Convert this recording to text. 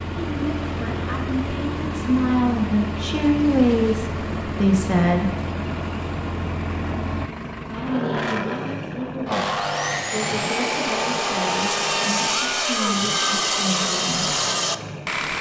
But I made her smile in her cheery ways, they said.